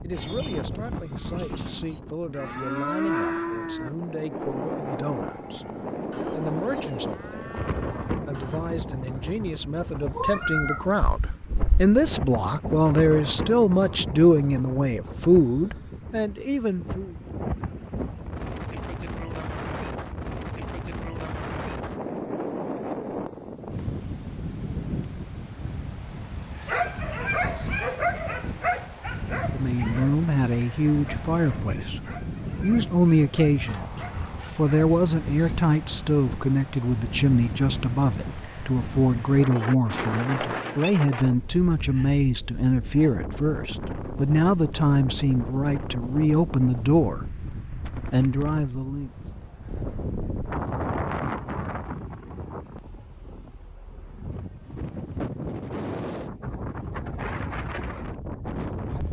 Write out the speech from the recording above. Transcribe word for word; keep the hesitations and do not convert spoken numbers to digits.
It is really a startling sight to see Philadelphia lining up for its noonday quota of doughnuts. And the merchants over there have devised an ingenious method of tempting the crowd. In this block, while there is still much doing in the way of food, and even food the main room had a huge fireplace, used only occasionally, for there was an airtight stove connected with the chimney just above it to afford greater warmth in winter. Ray had been too much amazed to interfere at first, but now the time seemed ripe to reopen the door and drive the lynx.